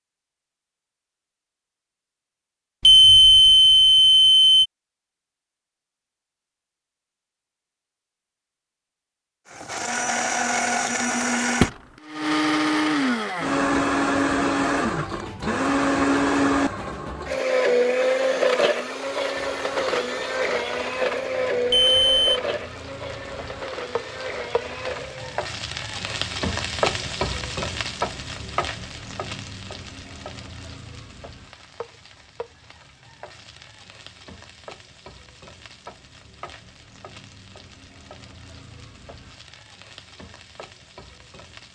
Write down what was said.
(no speech)